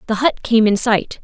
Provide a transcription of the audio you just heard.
The hut came in sight.